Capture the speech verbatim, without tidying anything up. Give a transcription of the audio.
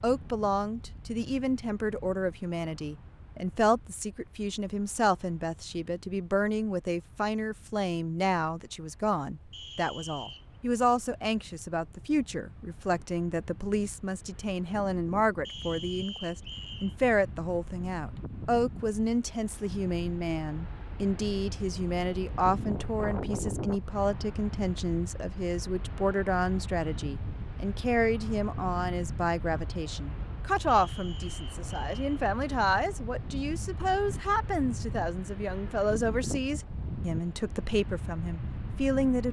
Oak belonged to the even-tempered order of humanity, and felt the secret fusion of himself in Bathsheba to be burning with a finer flame now that she was gone. That was all. He was also anxious about the future, reflecting that the police must detain Helen and Margaret for the inquest and ferret the whole thing out. Oak was an intensely humane man. Indeed, his humanity often tore in pieces any politic intentions of his which bordered on strategy, and carried him on as by gravitation. Cut off from decent society and family ties, what do you suppose happens to thousands of young fellows overseas? Him and took the paper from him, feeling that it